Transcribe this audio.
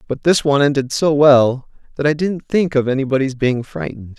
But this one ended so well that I didn't think of anybody's being frightened.